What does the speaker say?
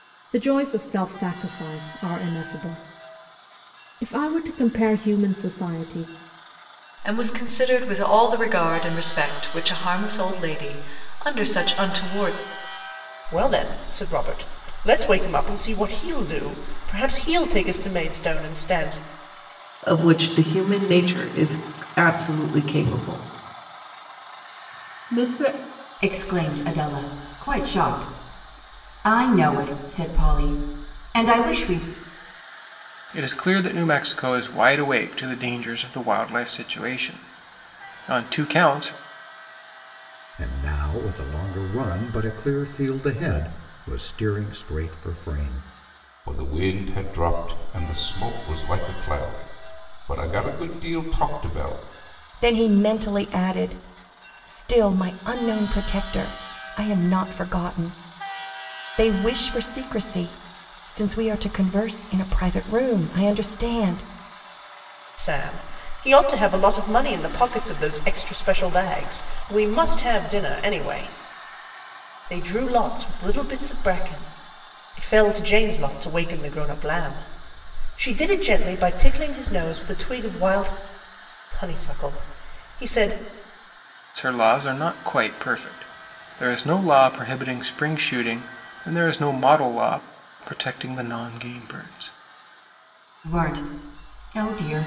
The joys of self-sacrifice are ineffable. If I were to compare human society, and was considered with all the regard and respect which a harmless old lady, under such untoward... Well then, said Robert, let's wake him up and see what he'll do. Perhaps he'll take us to Maidstone instead. Of which the human nature is absolutely capable. Mr. exclaimed Adela, quite shocked. I know it, said Polly, and I wish we... It is clear that New Mexico is wide awake to the dangers of the wildlife situation. On 2 counts. And now, with a longer run but a clear field ahead, was steering straight for Frayne. For the wind had dropped and the smoke was like a cloud. But I got a good deal talked about. Then he mentally added, still, my unknown protector, I am not forgotten. They wish for secrecy, since we are to converse in a private room, I understand. Sam, he ought to have a lot of money in the pockets of those extra special bags. We must have dinner anyway. They drew lots with little bits of bracken. It fell to Jane's lot to waken the grown-up lamb. She did it gently by tickling his nose with a twig of wild honeysuckle. He said, her laws are not quite perfect. There is no law prohibiting spring shooting, and there is no model law protecting the non-game birds. Right. Oh dear.